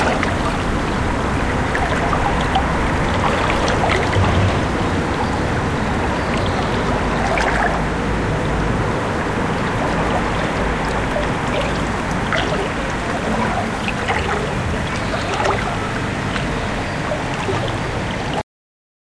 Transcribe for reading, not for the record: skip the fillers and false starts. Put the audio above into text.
(no speech)